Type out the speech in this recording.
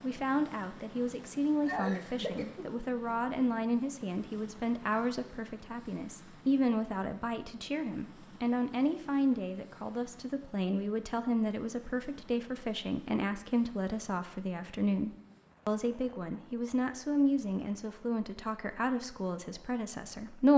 We found out that he was exceedingly fond of fishing, that with a rod and line in his hand he would spend hours of perfect happiness, even without a bite to cheer him, and on any fine day that called us to the plain we would tell him that it was a perfect day for fishing and ask him to let us off for the afternoon. As a big one, he was not so amusing and so fluent a talker out of school as his predecessor, nor